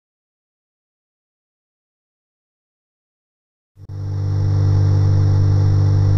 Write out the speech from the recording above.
(no speech)